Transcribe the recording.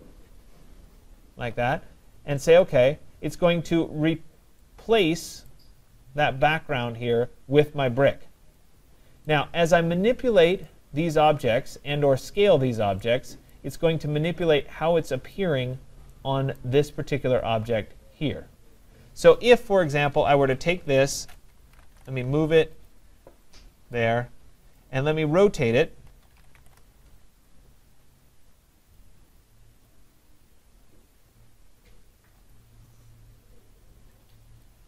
like that, and say, okay, it's going to replace that background here with my brick. Now, as I manipulate these objects and or scale these objects, it's going to manipulate how it's appearing on this particular object here. So if, for example, I were to take this, let me move it there, and let me rotate it,